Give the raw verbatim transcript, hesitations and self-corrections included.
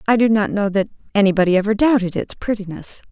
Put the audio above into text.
I do not know that anybody ever doubted its prettiness.